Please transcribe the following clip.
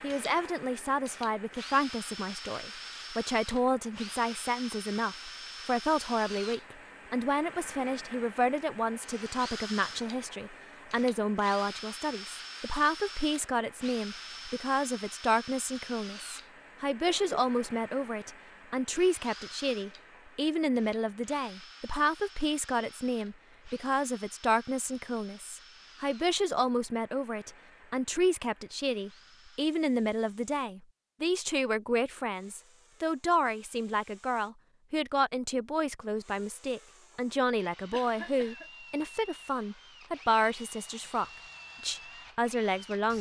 He was evidently satisfied with the frankness of my story, which I told in concise sentences enough, for I felt horribly weak, and when it was finished he reverted at once to the topic of natural history and his own biological studies. The path of peace got its name because of its darkness and coolness. How bushes almost met over it, and trees kept it shady, even in the middle of the day. The path of peace got its name because of its darkness and coolness. How bushes almost met over it, and trees kept it shady, even in the middle of the day. These two were great friends, though Dory seemed like a girl who had got into a boy's clothes by mistake, and Johnny like a boy who, in a fit of fun, had borrowed his sister's frock, as her legs were long.